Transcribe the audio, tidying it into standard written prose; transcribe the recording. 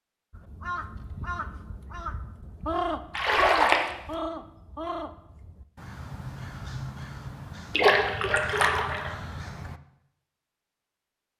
(no speech)